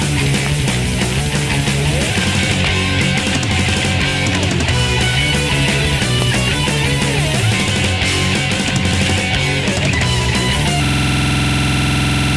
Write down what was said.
(no speech)